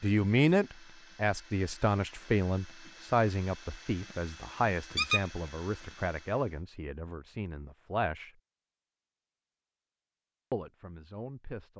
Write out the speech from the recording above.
"Do you mean it?" asked the astonished Phelan, sizing up the thief as the highest example of aristocratic elegance he had ever seen in the flesh. Bullet from his own pistol